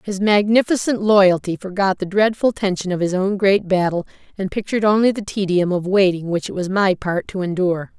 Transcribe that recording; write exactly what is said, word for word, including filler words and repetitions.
His magnificent loyalty forgot the dreadful tension of his own great battle, and pictured only the tedium of waiting which it was my part to endure.